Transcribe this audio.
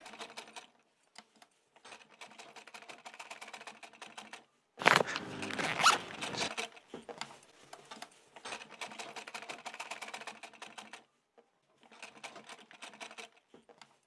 (no speech)